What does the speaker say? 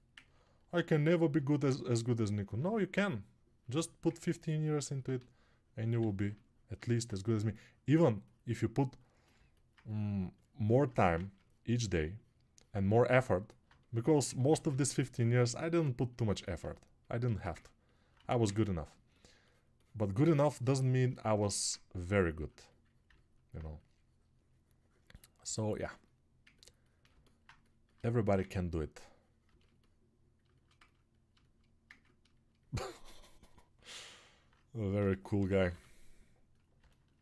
I can never be good as good as Nico. No, you can. Just put 15 years into it and you will be at least as good as me. Even if you put more time each day and more effort, because most of these 15 years I didn't put too much effort. I didn't have to. I was good enough. But good enough doesn't mean I was very good, you know. So yeah, everybody can do it. A very cool guy.